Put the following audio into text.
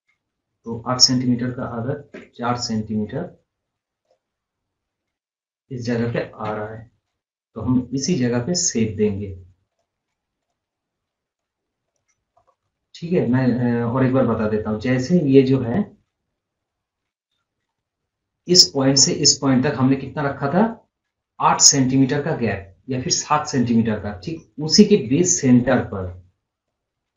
तो 8 सेंटीमीटर का आधा 4 सेंटीमीटर इस जगह पे आ रहा है, तो हम इसी जगह पे सेक देंगे। ठीक है, मैं और एक बार बता देता हूँ। जैसे ये जो है इस पॉइंट से इस पॉइंट तक हमने कितना रखा था, 8 सेंटीमीटर का गैप या फिर 7 सेंटीमीटर का। ठीक उसी के बेस सेंटर पर